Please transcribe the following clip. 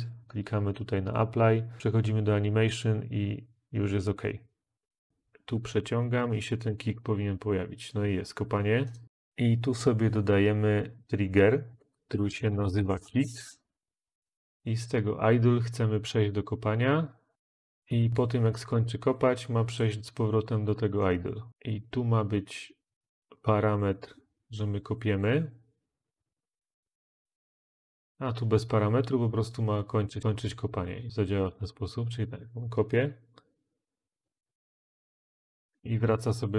Klikamy tutaj na Apply, przechodzimy do Animation i już jest OK. Tu przeciągam i się ten kick powinien pojawić. No i jest kopanie. I tu sobie dodajemy trigger, który się nazywa kick. I z tego idle chcemy przejść do kopania. I po tym jak skończy kopać, ma przejść z powrotem do tego idle. I tu ma być parametr, że my kopiemy. A tu bez parametru po prostu ma kończyć kopanie. I zadziała w ten sposób, czyli tak, kopię. I wraca sobie